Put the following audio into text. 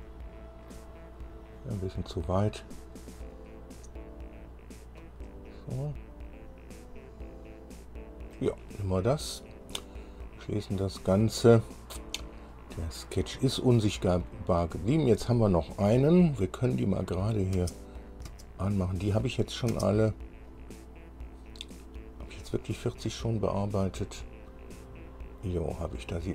Ein bisschen zu weit. So. Ja, nehmen wir das. Schließen das Ganze. Der Sketch ist unsichtbar geblieben. Jetzt haben wir noch einen. Wir können die mal gerade hier anmachen. Die habe ich jetzt schon alle. Habe ich jetzt wirklich 40 schon bearbeitet? Jo, habe ich da.